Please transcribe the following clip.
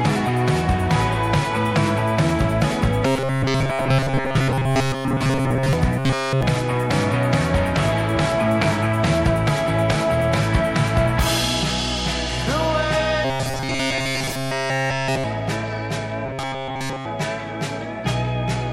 (no speech)